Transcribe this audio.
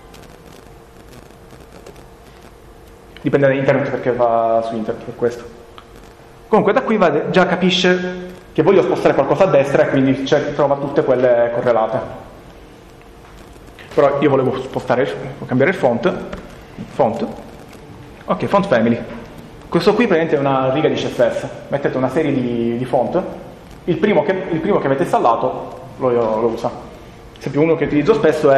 Dipende da internet, perché va su internet per questo. Comunque da qui già capisce che voglio spostare qualcosa a destra e quindi trova tutte quelle correlate. Però io volevo cambiare il font. Ok, font family. Questo qui praticamente è una riga di CSS. Mettete una serie di font. Il primo che avete installato lo usa. Per esempio uno che utilizzo spesso è